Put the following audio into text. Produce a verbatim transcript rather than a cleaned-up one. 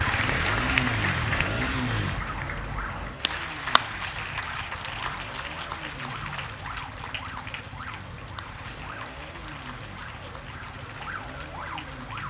(no speech)